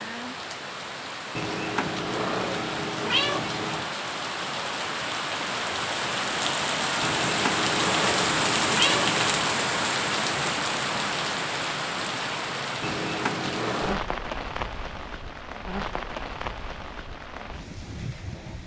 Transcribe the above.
(no speech)